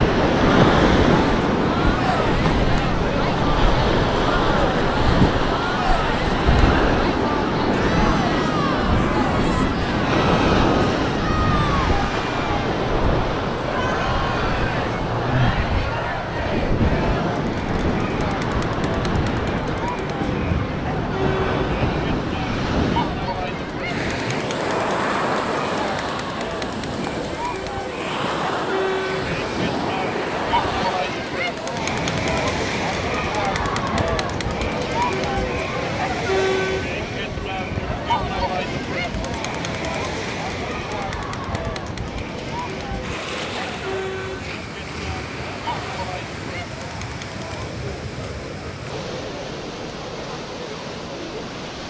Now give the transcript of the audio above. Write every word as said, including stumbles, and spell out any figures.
(no speech)